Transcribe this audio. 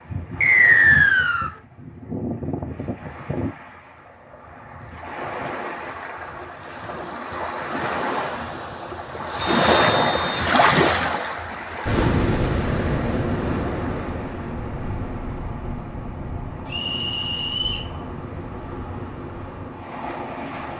(no speech)